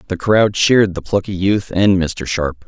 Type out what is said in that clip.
The crowd cheered the plucky youth and Mr. Sharp.